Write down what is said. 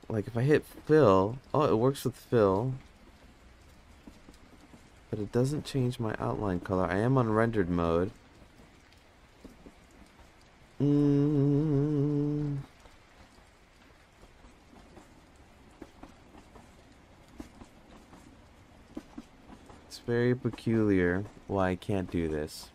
Like if I hit fill, oh, it works with fill, but it doesn't change my outline color. I am on rendered mode. It's very peculiar why I can't do this.